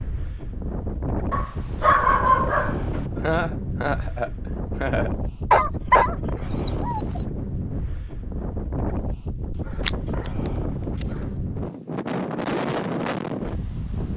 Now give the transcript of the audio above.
(no speech)